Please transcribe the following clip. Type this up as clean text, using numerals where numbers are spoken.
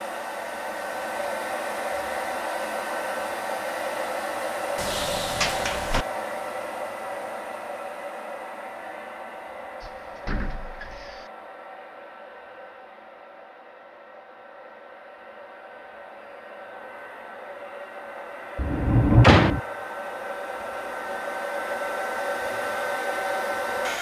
(no speech)